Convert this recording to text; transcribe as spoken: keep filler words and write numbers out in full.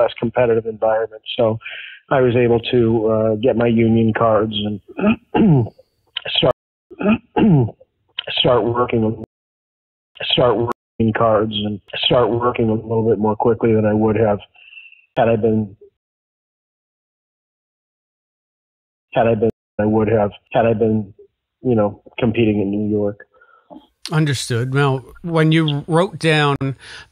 less competitive environment. So I was able to uh, get my union cards and start start working with start working cards and start working a little bit more quickly than I would have had I been had I been I would have had I been you know competing in New York. Understood. Now, when you wrote down